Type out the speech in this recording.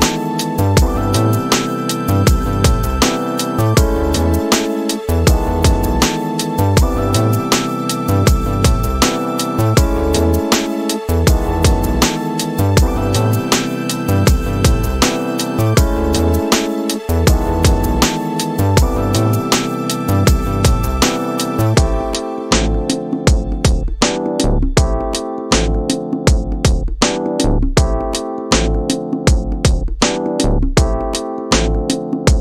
(no speech)